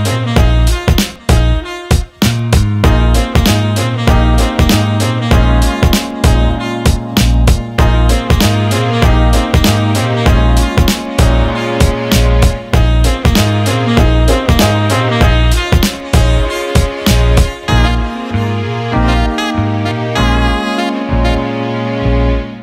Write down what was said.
(no speech)